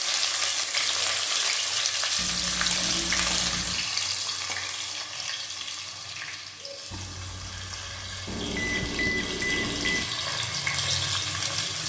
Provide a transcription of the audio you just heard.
(no speech)